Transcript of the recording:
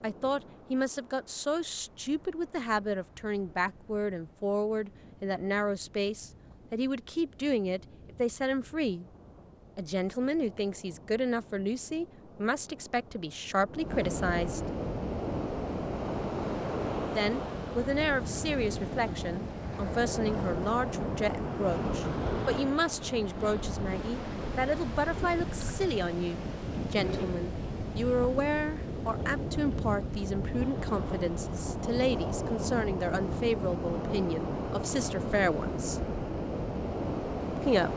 I thought he must have got so stupid with the habit of turning backward and forward in that narrow space that he would keep doing it if they set him free. A gentleman who thinks he's good enough for Lucy must expect to be sharply criticized. Then, with an air of serious reflection, unfastening her large jet brooch. "But you must change brooches, Maggie. That little butterfly looks silly on you. Gentlemen, you are aware or apt to impart these imprudent confidences to ladies concerning their unfavorable opinion of Sister Fair Ones." Looking up,